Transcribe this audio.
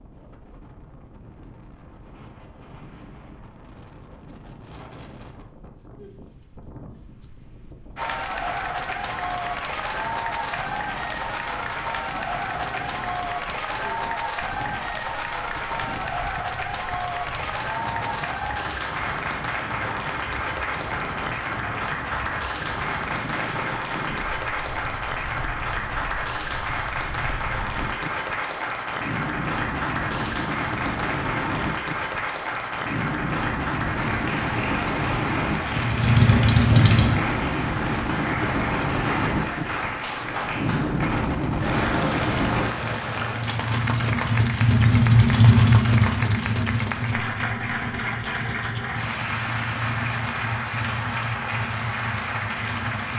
(no speech)